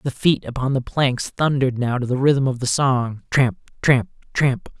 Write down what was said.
The feet upon the planks thundered now to the rhythm of the song. Tramp, tramp, tramp.